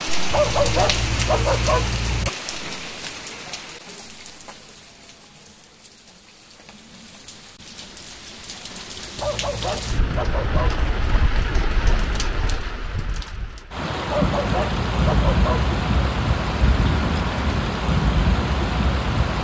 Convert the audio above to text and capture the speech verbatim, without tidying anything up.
(no speech)